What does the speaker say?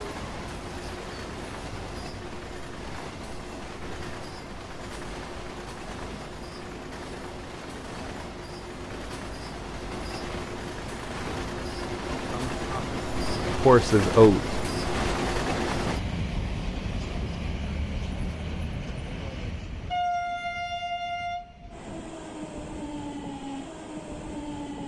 Horse is oat.